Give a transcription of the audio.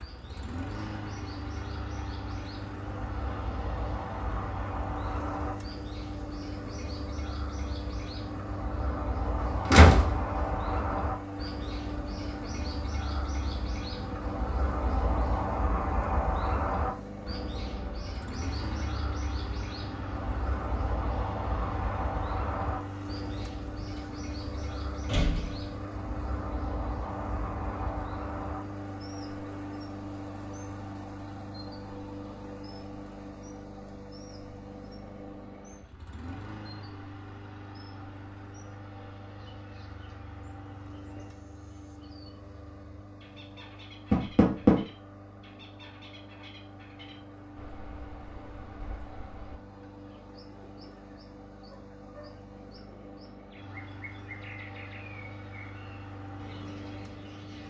(no speech)